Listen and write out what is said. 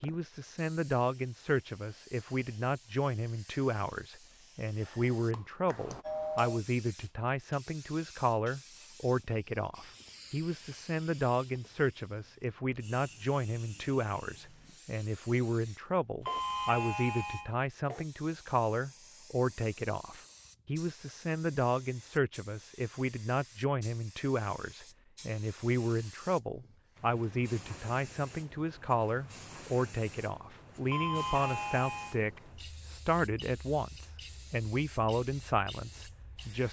He was to send the dog in search of us if we did not join him in 2 hours, and if we were in trouble I was either to tie something to his collar or take it off. He was to send the dog in search of us if we did not join him in 2 hours, and if we were in trouble I was either to tie something to his collar or take it off. He was to send the dog in search of us if we did not join him in 2 hours, and if we were in trouble I was either to tie something to his collar or take it off. Leaning upon a stout stick, started at once, and we followed in silence, just